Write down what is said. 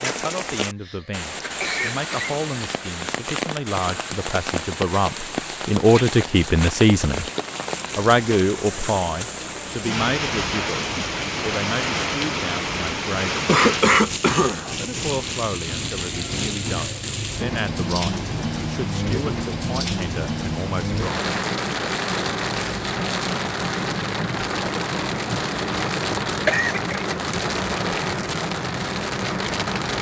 Now cut off the end of the vent and make a hole in the skin sufficiently large for the passage of the rub, in order to keep in the seasoning. A ragout or pie should be made of the giblets, or they may be stewed down to make gravy. Let it boil slowly until it is nearly done, then add the rice. You should stew until quite tender and almost dry.